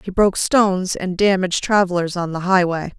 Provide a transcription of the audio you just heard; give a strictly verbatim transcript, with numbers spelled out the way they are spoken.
He broke stones and damaged travelers on the highway.